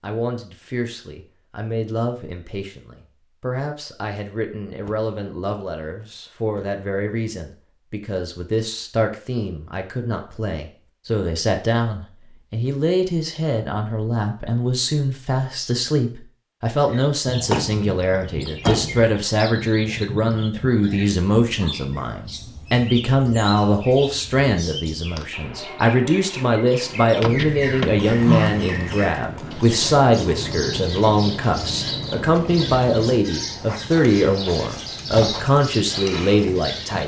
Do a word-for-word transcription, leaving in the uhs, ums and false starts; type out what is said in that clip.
I wanted fiercely. I made love impatiently. Perhaps I had written irrelevant love letters for that very reason, because with this stark theme I could not play. So they sat down, and he laid his head on her lap and was soon fast asleep. I felt no sense of singularity that this thread of savagery should run through these emotions of mine, and become now the whole strand of these emotions. I reduced my list by eliminating a young man in drab, with side whiskers and long cuffs, accompanied by a lady of thirty or more, of consciously ladylike type.